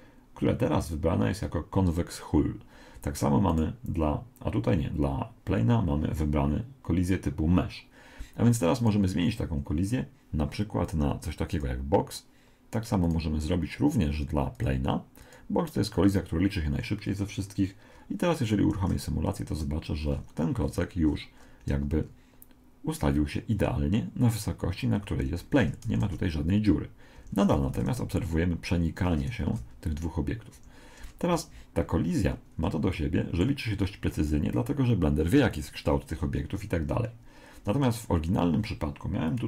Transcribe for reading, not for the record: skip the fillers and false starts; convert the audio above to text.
które teraz wybrane jest jako convex hull. Tak samo mamy a tutaj nie, dla plane'a mamy wybrany kolizję typu mesh. A więc teraz możemy zmienić taką kolizję, na przykład na coś takiego jak box. Tak samo możemy zrobić również dla plane'a. Box to jest kolizja, która liczy się najszybciej ze wszystkich. I teraz jeżeli uruchomię symulację, to zobaczę, że ten klocek już jakby ustawił się idealnie na wysokości, na której jest plane. Nie ma tutaj żadnej dziury. Nadal natomiast obserwujemy przenikanie się tych dwóch obiektów. Teraz ta kolizja ma to do siebie, że liczy się dość precyzyjnie, dlatego że Blender wie, jaki jest kształt tych obiektów i tak dalej. Natomiast w oryginalnym przypadku miałem tutaj